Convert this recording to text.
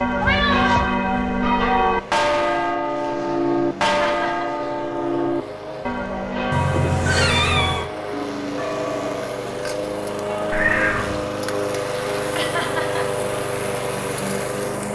(no speech)